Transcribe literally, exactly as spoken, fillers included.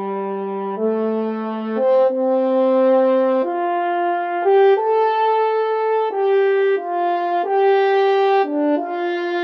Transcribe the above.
(no speech)